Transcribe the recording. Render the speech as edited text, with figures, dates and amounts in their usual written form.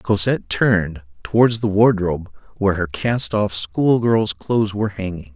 Cosette turned towards the wardrobe where her cast-off schoolgirl's clothes were hanging.